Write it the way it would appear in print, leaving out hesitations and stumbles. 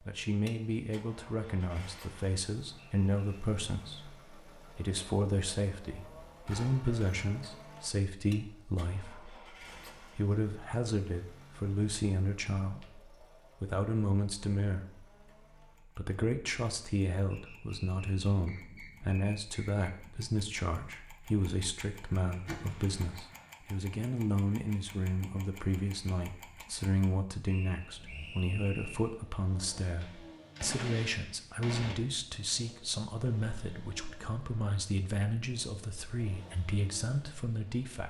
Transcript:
that she may be able to recognize the faces and know the persons. It is for their safety, his own possessions, safety, life. He would have hazarded for Lucy and her child, without a moment's demur. But the great trust he held was not his own, and as to that business charge, he was a strict man of business. He was again alone in his room of the previous night, considering what to do next, when he heard a foot upon the stair. Considerations, I was induced to seek some other method which would compromise the advantages of the three and be exempt from their defects.